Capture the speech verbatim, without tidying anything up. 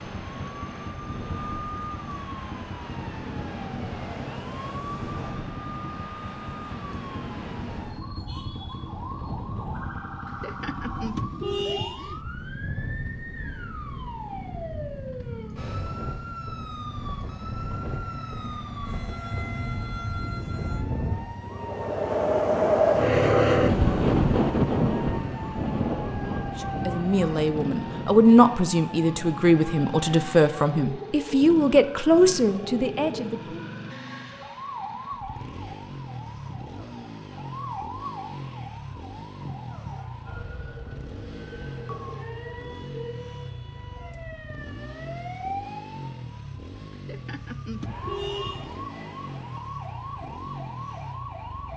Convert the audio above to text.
Mere laywoman, I would not presume either to agree with him or to defer from him. If you will get closer to the edge of the pool.